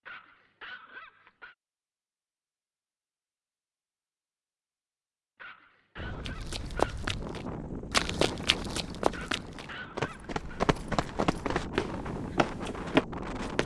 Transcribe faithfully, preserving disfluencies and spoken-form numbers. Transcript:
(no speech)